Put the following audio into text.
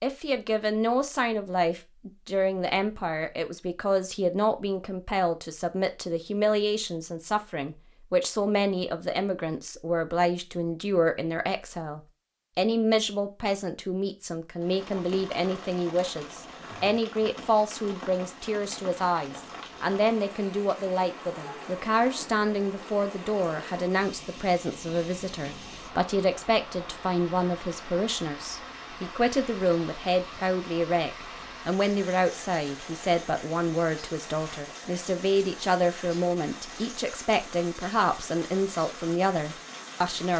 if he had given no sign of life during the empire, it was because he had not been compelled to submit to the humiliations and suffering which so many of the immigrants were obliged to endure in their exile. Any miserable peasant who meets him can make him believe anything he wishes. Any great falsehood brings tears to his eyes, and then they can do what they like with him. The carriage standing before the door had announced the presence of a visitor, but he had expected to find one of his parishioners. He quitted the room with head proudly erect, and when they were outside, he said but one word to his daughter. They surveyed each other for a moment, each expecting, perhaps, an insult from the other. Lacheneur